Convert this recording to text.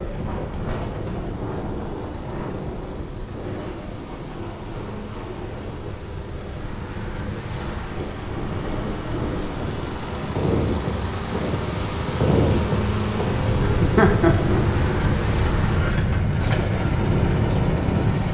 (no speech)